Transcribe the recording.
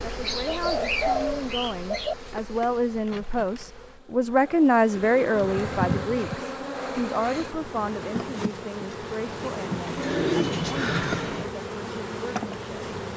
That the greyhound is coming and going, as well as in repose, was recognized very early by the Greeks, whose artists were fond of introducing this graceful animal at the end of pictures of personal workmanship.